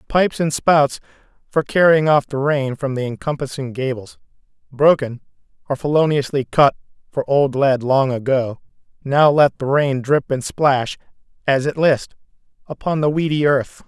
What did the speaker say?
pipes and spouts for carrying off the rain from the encompassing gables. Broken, or feloniously cut for old lead long ago, now let the rain drip and splash, as it list, upon the weedy earth.